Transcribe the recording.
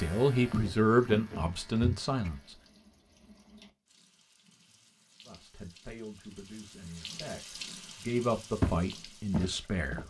Still, he preserved an obstinate silence. Had failed to produce any effect, gave up the fight in despair.